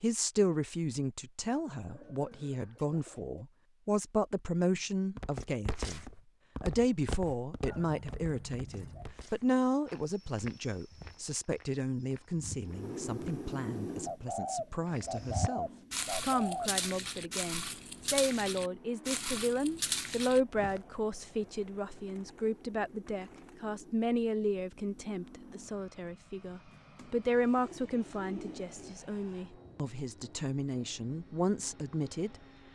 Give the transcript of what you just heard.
His still refusing to tell her what he had gone for was but the promotion of gaiety. A day before it might have irritated, but now it was a pleasant joke, suspected only of concealing something planned as a pleasant surprise to herself. "Come," cried Mogford again. "Say, my lord, is this the villain?" The low-browed, coarse-featured ruffians grouped about the deck cast many a leer of contempt at the solitary figure, but their remarks were confined to gestures only. Of his determination, once admitted,